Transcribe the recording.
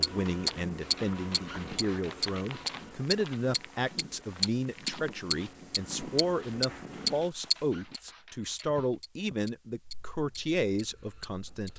winning and defending the imperial throne, committed enough acts of mean treachery, and swore enough false oaths to startle even the courtiers of Constantine.